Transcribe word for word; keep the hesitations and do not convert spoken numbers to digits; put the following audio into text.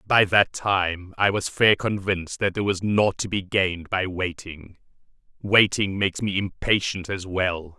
By that time, I was fair convinced that there was naught to be gained by waiting. Waiting makes me impatient as well.